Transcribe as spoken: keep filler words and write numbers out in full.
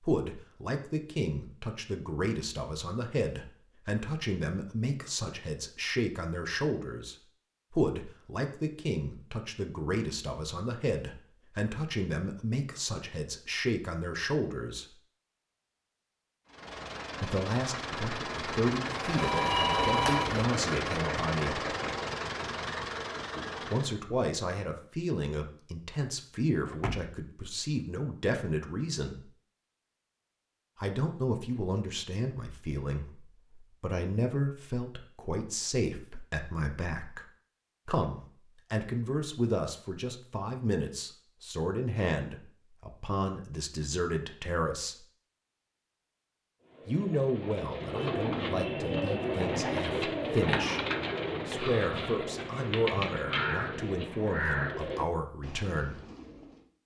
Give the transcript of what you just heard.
would, like the king, touch the greatest of us on the head, and touching them make such heads shake on their shoulders, would, like the king, touch the greatest of us on the head, and touching them make such heads shake on their shoulders. At the last thirty feet of it, deadly nausea came upon me. Once or twice I had a feeling of intense fear for which I could perceive no definite reason. I don't know if you will understand my feeling, but I never felt quite safe at my back. Come and converse with us for just five minutes, sword in hand, upon this deserted terrace. You know well that I don't like to leave things half finished. Swear first on your honor not to inform him of our return.